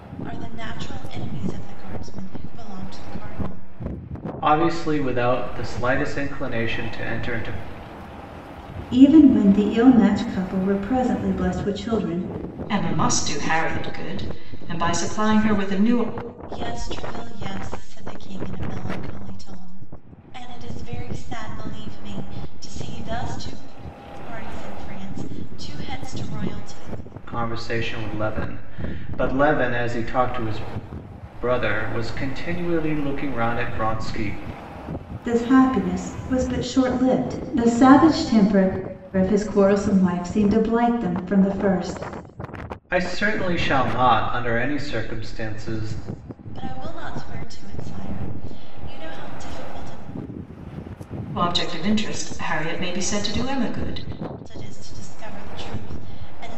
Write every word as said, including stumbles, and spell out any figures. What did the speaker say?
are the natural enemies of the guardsmen who belong to the cardinal. Obviously without the slightest inclination to enter into... Even when the ill-matched couple were presently blessed with children. Emma must do Harriet good, and by supplying her with a new... Yes, Traville, yes, said the king in a melancholy tone. And it is very sad, believe me, to see thus two parties in France, two heads to royalty. Conversation with Levin. But Levin, as he talked to his brother, was continually looking round at Vronsky. This happiness was but short-lived. The savage temper of his quarrelsome wife seemed to blight them from the first. I certainly shall not, under any circumstances. But I will not swear to it, sire. You know how difficult an object of interest, Harriet may be said to do Emma good. It is to discover the truth, and